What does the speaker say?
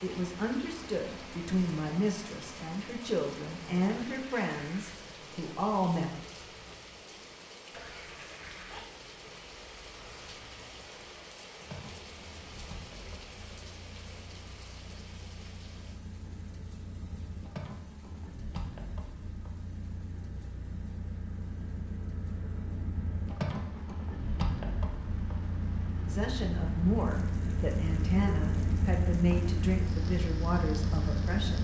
It was understood between my mistress and her children and her friends, who all met. Possession of Moore that Antenna had been made to drink the bitter waters of oppression.